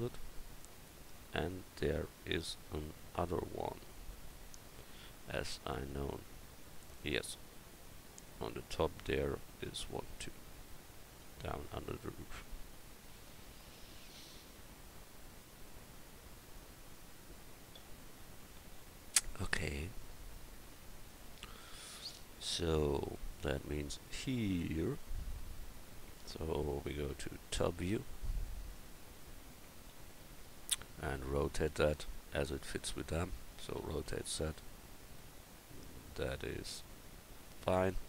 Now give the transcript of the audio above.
and there is another one, as I know. Yes, on the top there is one too, down under the roof. Okay, so that means here. So we go to top view and rotate that as it fits with them. So rotate that. That is fine.